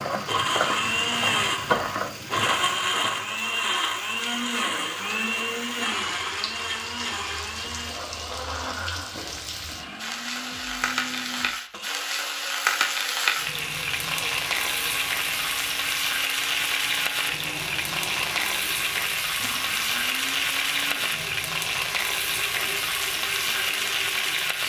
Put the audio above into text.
(no speech)